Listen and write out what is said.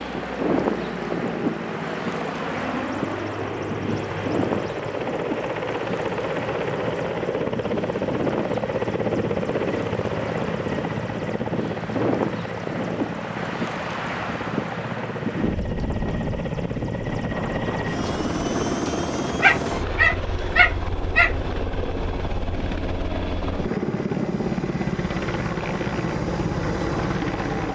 (no speech)